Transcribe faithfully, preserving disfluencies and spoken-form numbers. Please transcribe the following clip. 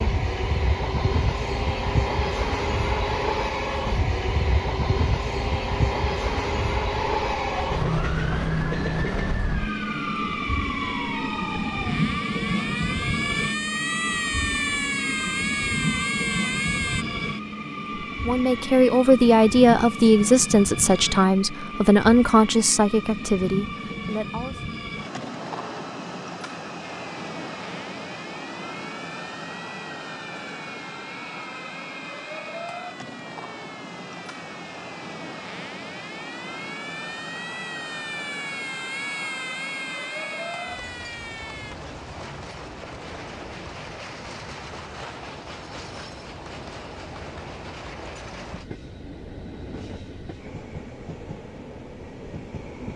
One may carry over the idea of the existence at such times of an unconscious psychic activity, and that all